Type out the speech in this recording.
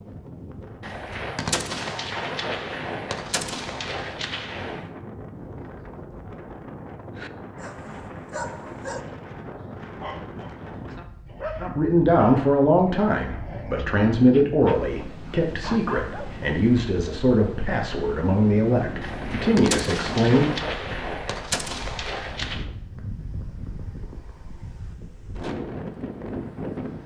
Written down for a long time, but transmitted orally, kept secret, and used as a sort of password among the elect. Tinius exclaimed,